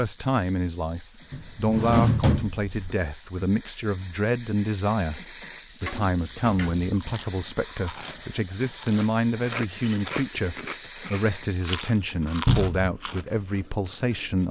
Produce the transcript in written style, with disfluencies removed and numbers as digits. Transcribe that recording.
first time in his life, Danglars contemplated death with a mixture of dread and desire. The time had come when the implacable spectre which exists in the mind of every human creature arrested his attention and called out with every pulsation